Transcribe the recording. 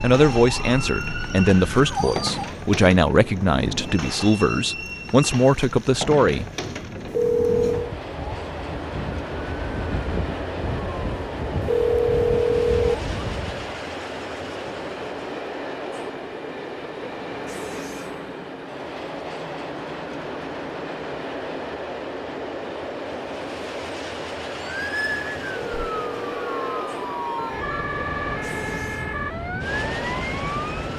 Another voice answered, and then the first voice, which I now recognized to be Silver's, once more took up the story.